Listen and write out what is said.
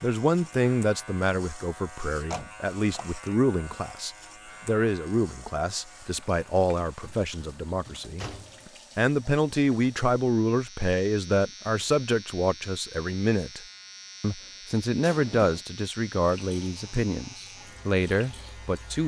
There's one thing that's the matter with Gopher Prairie, at least with the ruling class. There is a ruling class, despite all our professions of democracy. And the penalty we tribal rulers pay is that our subjects watch us every minute. Since it never does to disregard ladies' opinions. Later, but too